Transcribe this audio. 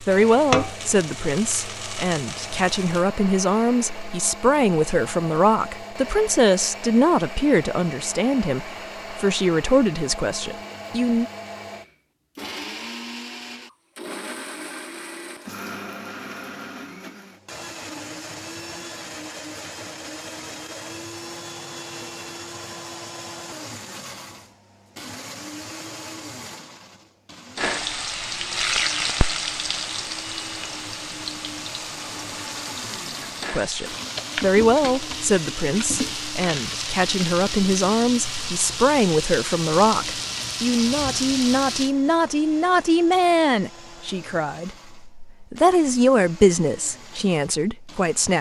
"Very well," said the prince, and, catching her up in his arms, he sprang with her from the rock. The princess did not appear to understand him, for she retorted his question. "Very well," said the prince, and, catching her up in his arms, he sprang with her from the rock. "You naughty, naughty, naughty, naughty man!" she cried. "That is your business," she answered, quite snappy.